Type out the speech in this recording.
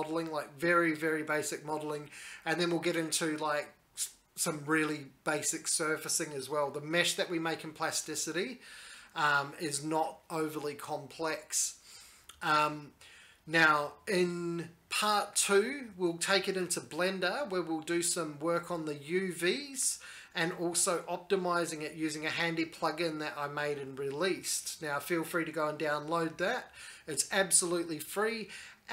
modeling, like very, very basic modeling, and then we'll get into like some really basic surfacing as well. The mesh that we make in plasticity is not overly complex. Now in part 2 we'll take it into Blender, where we'll do some work on the UVs and also optimizing it using a handy plugin that I made and released. Now feel free to go and download that. It's absolutely free.